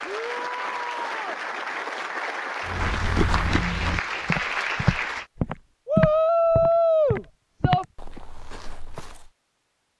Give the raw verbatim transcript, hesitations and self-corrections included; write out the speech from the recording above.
(no speech)